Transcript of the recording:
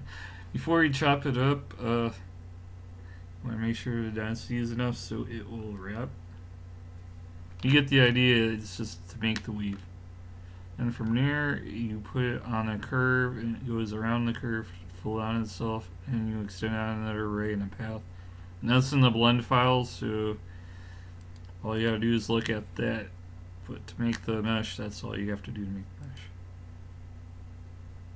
Before you chop it up, want to make sure the density is enough so it will wrap. You get the idea, it's just to make the weave. And from there, you put it on a curve, and it goes around the curve, fold on itself, and you extend out another array in a path. And that's in the blend file, so all you gotta do is look at that. But to make the mesh, that's all you have to do to make the mesh.